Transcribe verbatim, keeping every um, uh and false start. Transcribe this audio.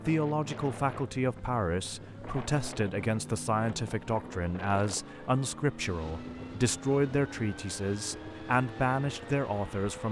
The Theological Faculty of Paris protested against the scientific doctrine as unscriptural, destroyed their treatises, and banished their authors from